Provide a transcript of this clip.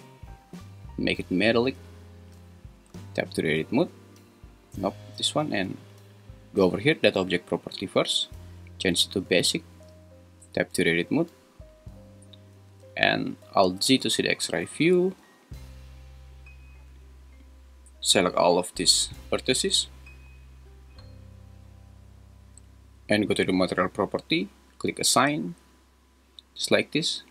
make it metallic. Tap to the edit mode. Nope, this one, and go over here, that object property first. Change it to basic. Tap to the edit mode. And Alt Z to see the X-ray view. Select all of these vertices. And go to the material property. Click assign. Just like this.